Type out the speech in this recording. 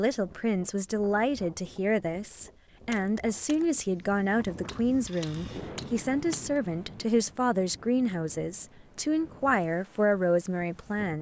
little Prince was delighted to hear this, and as soon as he had gone out of the Queen's room he sent his servant to his father's greenhouses to inquire for a rosemary plant.